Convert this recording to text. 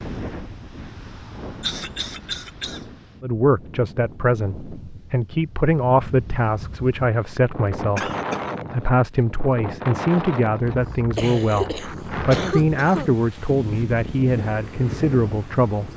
Solid work just at present, and keep putting off the tasks which I have set myself. I passed him twice, and seemed to gather that things were well, but Crean afterwards told me that he had had considerable trouble.